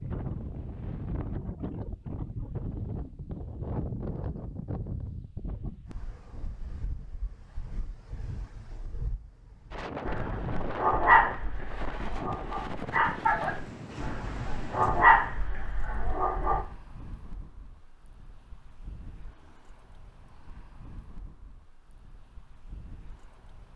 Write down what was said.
(no speech)